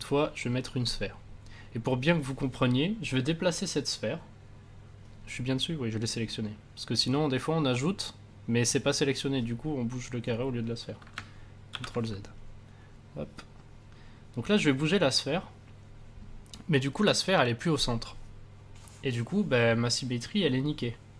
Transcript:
Toi, je vais mettre une sphère. Et pour bien que vous compreniez, je vais déplacer cette sphère. Je suis bien dessus? Oui, je l'ai sélectionné. Parce que sinon, des fois, on ajoute, mais c'est pas sélectionné. Du coup, on bouge le carré au lieu de la sphère. CTRL Z. Hop. Donc là, je vais bouger la sphère. Mais du coup, la sphère, elle est plus au centre. Et du coup, bah, ma symétrie, elle est niquée.